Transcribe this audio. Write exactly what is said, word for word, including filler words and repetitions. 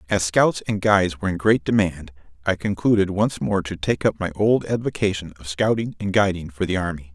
As scouts and guides were in great demand, I concluded once more to take up my old avocation of scouting and guiding for the Army.